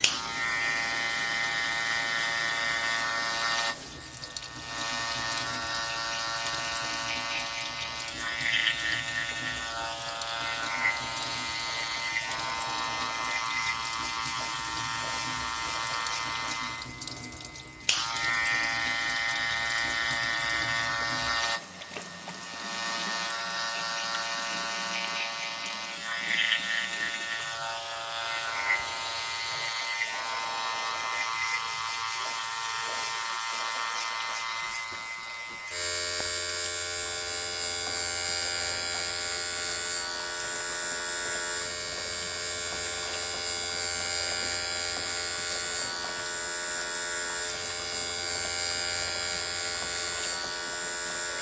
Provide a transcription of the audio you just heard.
(no speech)